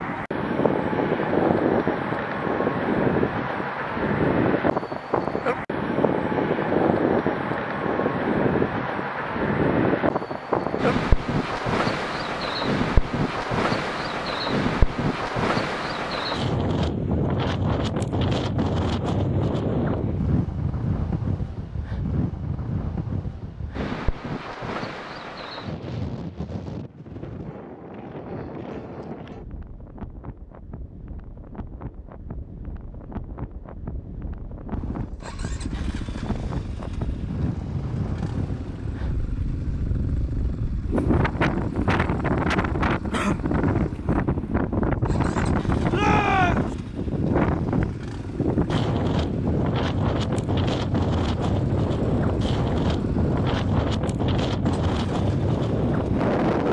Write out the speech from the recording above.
(no speech)